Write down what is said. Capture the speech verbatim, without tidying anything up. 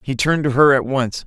He turned to her at once.